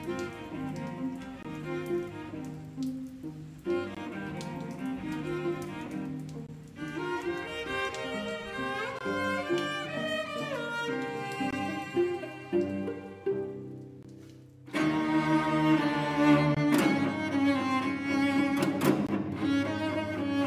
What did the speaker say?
(no speech)